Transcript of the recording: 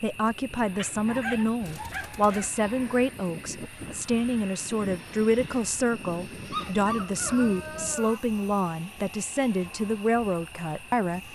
They occupied the summit of the knoll, while the 7 great oaks, standing in a sort of druidical circle, dotted the smooth, sloping lawn that descended to the railroad cut. Ira